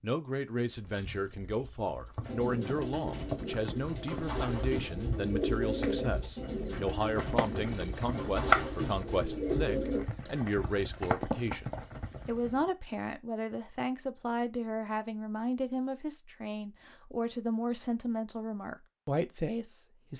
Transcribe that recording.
No great race adventure can go far, nor endure long, which has no deeper foundation than material success, no higher prompting than conquest for conquest's sake, and mere race glorification. It was not apparent whether the thanks applied to her having reminded him of his train, or to the more sentimental remark. Whiteface, his